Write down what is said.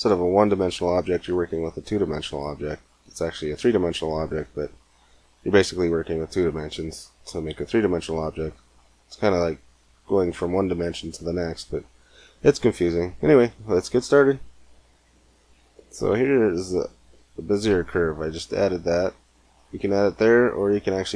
instead of a one-dimensional object, you're working with a two-dimensional object. It's actually a three-dimensional object, but you're basically working with 2 dimensions to make a three-dimensional object. It's kind of like going from one dimension to the next, but it's confusing. Anyway, let's get started. So here is the Bezier curve. I just added that. You can add it there, or you can actually